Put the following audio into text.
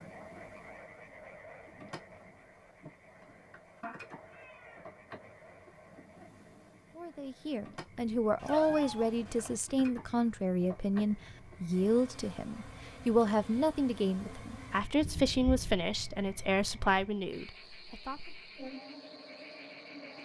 Were they here, and who were always ready to sustain the contrary opinion, yield to him. You will have nothing to gain with him. After its fishing was finished and its air supply renewed, I thought